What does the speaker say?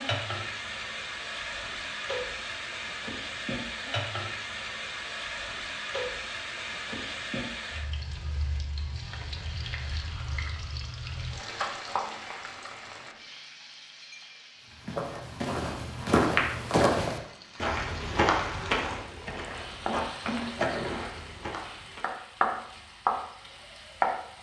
(no speech)